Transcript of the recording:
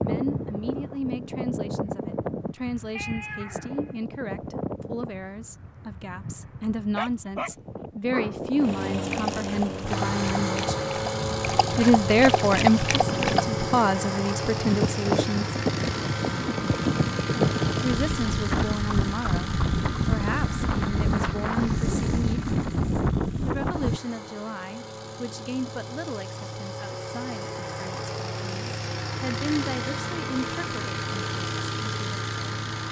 Men immediately make translations of it. Translations hasty, incorrect, full of errors, of gaps, and of nonsense. Very few minds comprehend the divine language. It is therefore impossible to pause over these pretended solutions. Resistance was born on the morrow. Perhaps even it was born on the preceding evening. The Revolution of July, which gained but little acceptance outside of the France, had been diversely interpreted